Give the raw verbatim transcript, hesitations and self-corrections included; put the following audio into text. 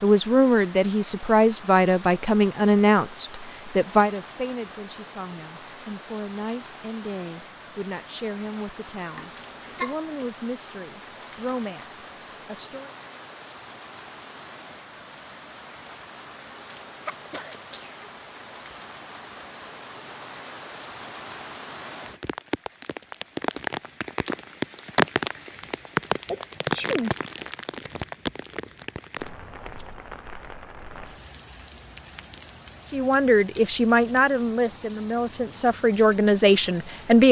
It was rumored that he surprised Vida by coming unannounced, that Vida fainted when she saw him, and for a night and day would not share him with the town. The woman was mystery, romance, a story. She wondered if she might not enlist in the militant suffrage organization and be